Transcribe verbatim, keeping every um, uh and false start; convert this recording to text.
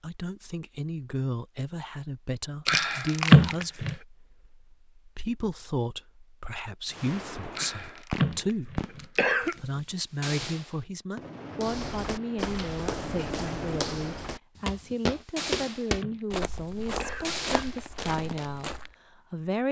I don't think any girl ever had a better dear husband. People thought, perhaps you thought so too, but I just married him for his money. Won't bother me anymore, said Uncle Wiggily, as he looked at the baboon, who was only speckling the sky now. A very